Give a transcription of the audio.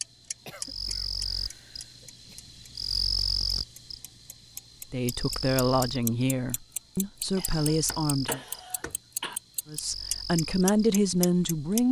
They took their lodging here. Sir Pelleas armed him and commanded his men to bring